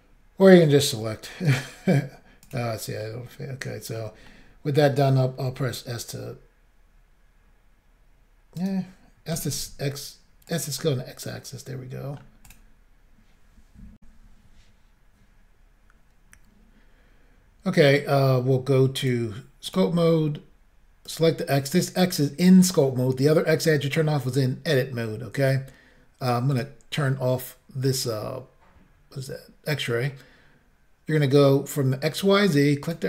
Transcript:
Or you can just select. Let's see, okay, so with that done, I'll press S to, S is go on the X-axis, there we go. Okay, we'll go to scope mode, select the X. This X is in scope mode. The other X I had you turn off was in edit mode, okay? I'm going to turn off this, what is that, X-ray. You're going to go from the XYZ, click the